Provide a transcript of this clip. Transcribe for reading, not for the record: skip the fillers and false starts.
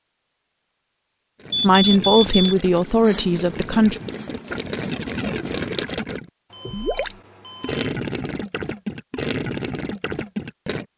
might involve him with the authorities of the country.